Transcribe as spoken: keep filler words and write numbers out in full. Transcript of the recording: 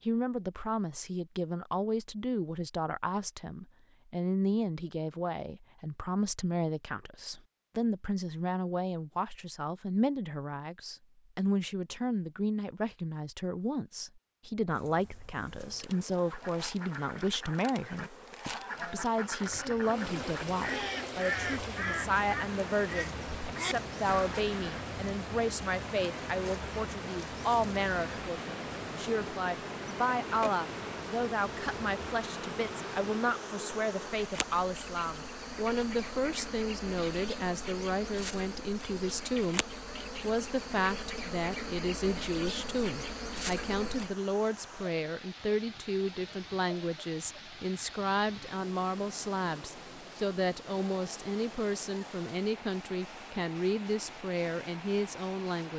He remembered the promise he had given always to do what his daughter asked him, and in the end he gave way, and promised to marry the Countess. Then the Princess ran away and washed herself and mended her rags, and when she returned the Green Knight recognized her at once. He did not like the Countess, and so of course he did not wish to marry her. Besides, he still loved his dead wife. "By the truth of the Messiah and the Virgin, except thou obey me and embrace my faith, I will torture thee all manner of torture." She replied, "By Allah, though thou cut my flesh to bits, I will not forswear the faith of Al-Islam." One of the first things noted as the writer went into this tomb was the fact that it is a Jewish tomb. I counted the Lord's Prayer in thirty-two different languages inscribed on marble slabs, so that almost any person from any country can read this prayer in his own language.